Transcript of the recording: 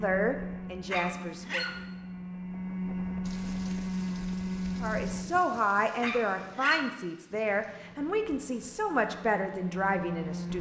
And Jasper's fit. The car is so high, and there are fine seats there, and we can see so much better than driving in a stupid